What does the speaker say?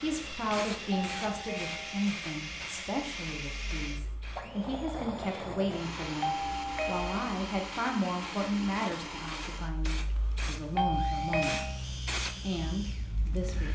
He's proud of being trusted with anything, especially with keys, and he has been kept waiting for them, while I had far more important matters to occupy me. I was alone for a moment, and this was